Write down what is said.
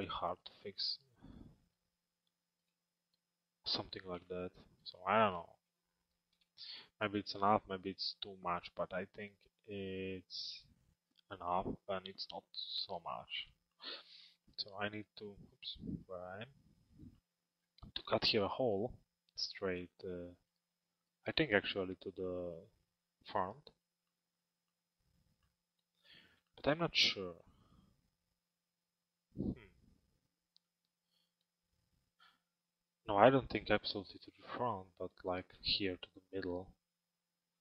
hard to fix. Something like that. So I don't know. Maybe it's enough, maybe it's too much, but I think it's enough and it's not so much. So I need to, to cut here a hole straight, I think actually to the front, but I'm not sure. No, I don't think absolutely to the front, but like here to the middle.